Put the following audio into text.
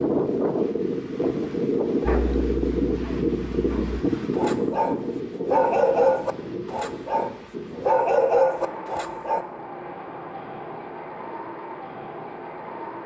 (no speech)